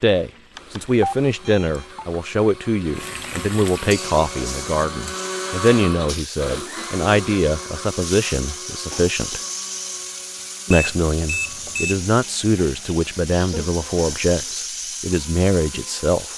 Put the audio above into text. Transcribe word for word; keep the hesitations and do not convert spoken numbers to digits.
day. Since we have finished dinner, I will show it to you, and then we will take coffee in the garden. And then you know, he said, an idea, a supposition, is sufficient. Maximilian, it is not suitors to which Madame de Villefort objects. It is marriage itself.